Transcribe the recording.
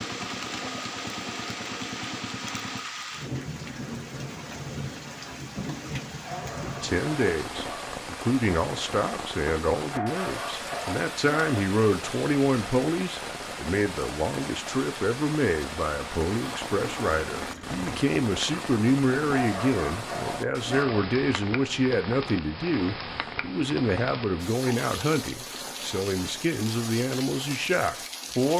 10 days, including all stops and all delays. In that time, he rode 21 ponies and made the longest trip ever made by a Pony Express rider. He became a supernumerary again, and as there were days in which he had nothing to do, he was in the habit of going out hunting, selling the skins of the animals he shot.